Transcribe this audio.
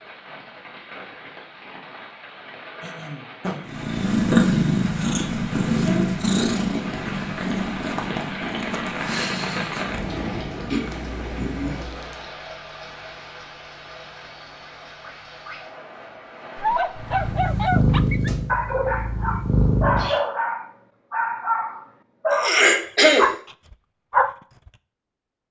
(no speech)